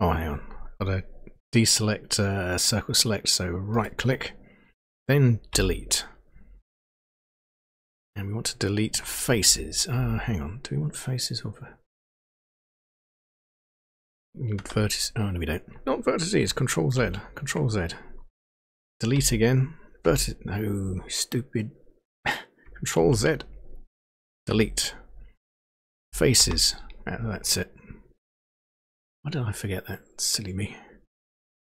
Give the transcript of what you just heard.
Oh, hang on. Got to deselect circle select, so right click, then delete. And we want to delete faces. Hang on, do we want faces or vertices? Oh, no, we don't. Not vertices, Control Z. Control Z. Delete again. No, stupid. Control Z. Delete. Faces. That's it. Why did I forget that? Silly me.